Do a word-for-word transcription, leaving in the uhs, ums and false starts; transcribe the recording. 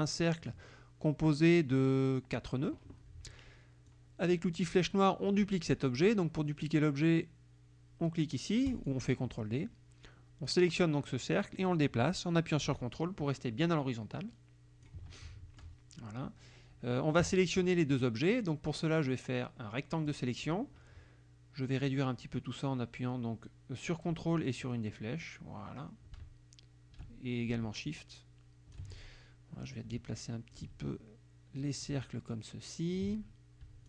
un cercle composé de quatre nœuds. Avec l'outil flèche noire, on duplique cet objet. Donc pour dupliquer l'objet, on clique ici, ou on fait contrôle D. On sélectionne donc ce cercle et on le déplace en appuyant sur contrôle pour rester bien à l'horizontale. Voilà. Euh, on va sélectionner les deux objets. Donc pour cela, je vais faire un rectangle de sélection. Je vais réduire un petit peu tout ça en appuyant donc sur contrôle et sur une des flèches. Voilà. Et également Shift. Voilà, je vais déplacer un petit peu les cercles comme ceci.